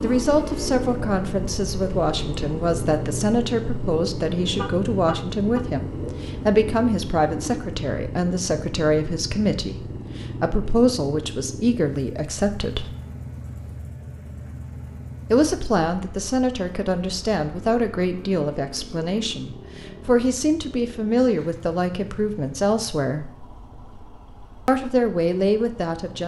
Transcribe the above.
The result of several conferences with Washington was that the senator proposed that he should go to Washington with him and become his private secretary and the secretary of his committee, a proposal which was eagerly accepted. It was a plan that the senator could understand without a great deal of explanation, for he seemed to be familiar with the like improvements elsewhere. Part of their way lay with that of